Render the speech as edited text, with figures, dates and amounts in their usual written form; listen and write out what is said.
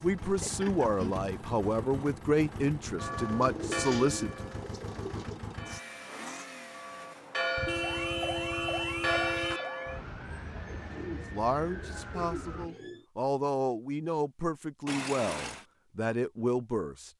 We pursue our life, however, with great interest and much solicitude. As large as possible, although we know perfectly well that it will burst.